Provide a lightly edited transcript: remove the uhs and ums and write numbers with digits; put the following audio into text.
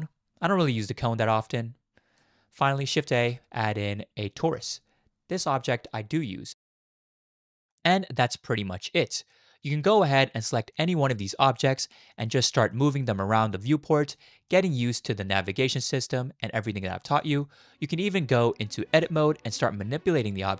I don't really use the cone that often. Finally, Shift-A, add in a torus. This object I do use. And that's pretty much it. You can go ahead and select any one of these objects and just start moving them around the viewport, getting used to the navigation system and everything that I've taught you. You can even go into edit mode and start manipulating the object